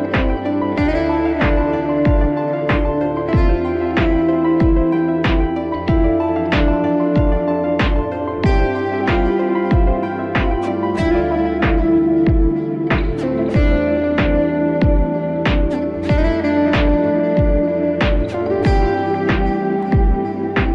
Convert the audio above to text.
(no speech)